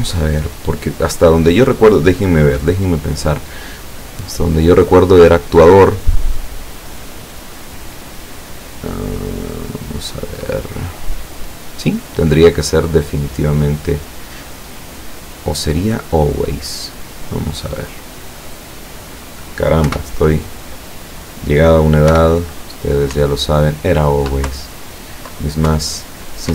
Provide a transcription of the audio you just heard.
Vamos a ver, porque hasta donde yo recuerdo, déjenme pensar. Hasta donde yo recuerdo era actuador. Vamos a ver. Sí, tendría que ser definitivamente. O sería always. Vamos a ver. Caramba, estoy llegado a una edad, ustedes ya lo saben, era always. Es más,